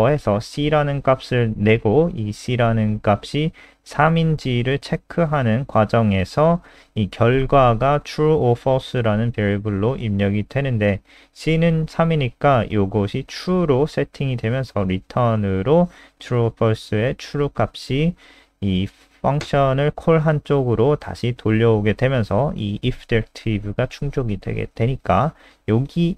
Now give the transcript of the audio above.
해서 c라는 값을 내고 이 c라는 값이 3인지를 체크하는 과정에서 이 결과가 true or false라는 베리어블로 입력이 되는데 c는 3이니까 이것이 true로 세팅이 되면서 return으로 true or false의 true 값이 이 펑션을 콜한 쪽으로 다시 돌려오게 되면서 이 if directive가 충족이 되게 되니까 여기